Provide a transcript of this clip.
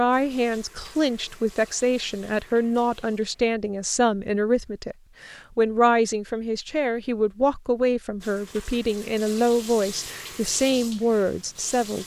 dry hands clenched with vexation at her not understanding a sum in arithmetic. When rising from his chair, he would walk away from her, repeating in a low voice the same words several